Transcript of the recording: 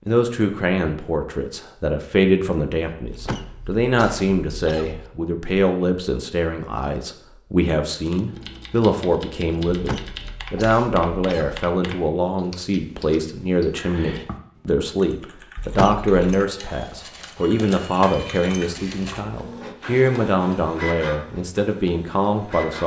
And those two crayon portraits that have faded from the dampness, do they not seem to say, with their pale lips and staring eyes, "We have seen"? Villefort became livid. Madame Danglars fell into a long seat placed near the chimney. Their sleep. The doctor and nurse passed, or even the father carrying the sleeping child. Here Madame Danglars, instead of being calmed by the